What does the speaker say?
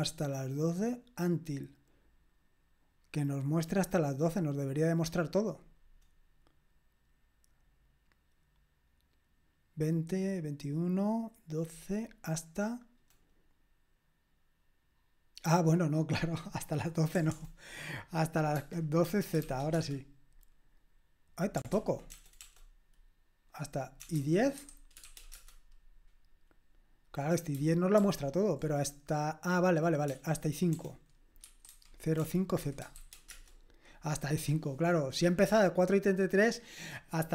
hasta las 12 until. Que nos muestre hasta las 12, nos debería demostrar todo. 20, 21, 12, hasta... Ah, bueno, no, claro, hasta las 12 no. Hasta las 12Z, ahora sí. Ay, tampoco. Hasta I10. Claro, este I10 nos la muestra todo, pero hasta... Ah, vale. Hasta I5. 05Z. Hasta I5, claro. Si he empezado de 4.33 hasta